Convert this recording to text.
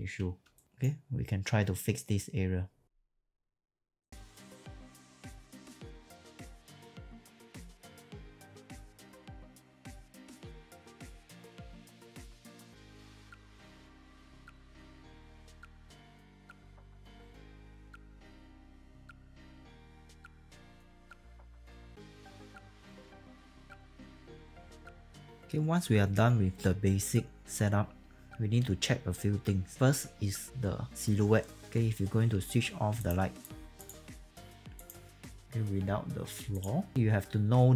issue. Okay, we can try to fix this error. Okay, once we are done with the basic setup, we need to check a few things. First is the silhouette. Okay, if you're going to switch off the light, okay, without the floor, you have to know